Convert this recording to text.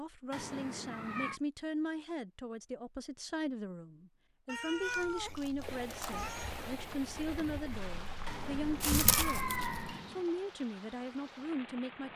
soft rustling sound makes me turn my head towards the opposite side of the room, and from behind a screen of red silk, which concealed another door, the young king appears, so near to me that I have not room to make my